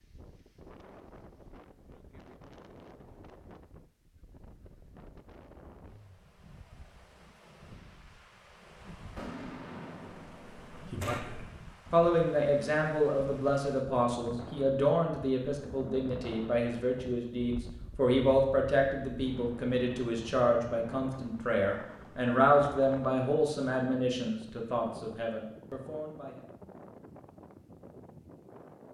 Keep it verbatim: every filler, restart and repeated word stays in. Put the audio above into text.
Following the example of the blessed apostles, he adorned the episcopal dignity by his virtuous deeds, for he both protected the people committed to his charge by constant prayer, and roused them by wholesome admonitions to thoughts of heaven, performed by him.